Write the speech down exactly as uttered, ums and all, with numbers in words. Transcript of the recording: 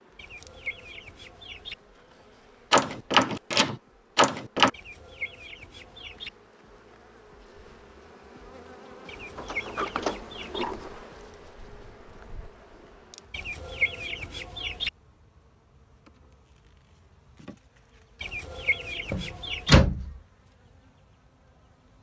(no speech)